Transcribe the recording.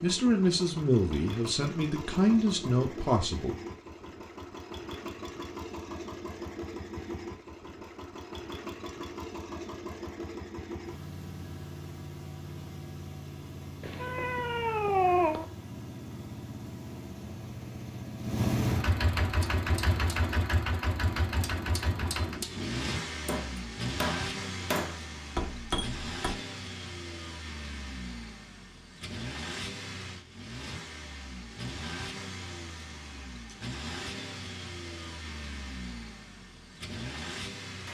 Mr. and Mrs. Milvey have sent me the kindest note possible.